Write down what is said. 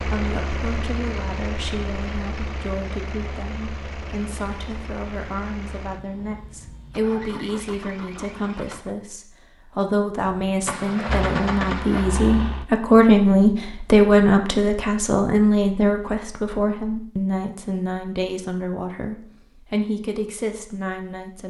On the approach of the latter, she ran out with joy to greet them, and sought to throw her arms about their necks. It will be easy for me to compass this, although thou mayest think that it will not be easy. Accordingly, they went up to the castle and laid their request before him. 9 nights and 9 days under water, and he could exist 9 nights and